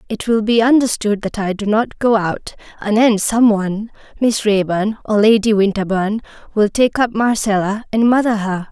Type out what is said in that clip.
it will be understood that I do not go out, and then someone, Miss Raeburn or Lady Winterbourne, will take up Marcella and mother her.